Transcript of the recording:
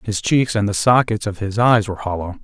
His cheeks and the sockets of his eyes were hollow.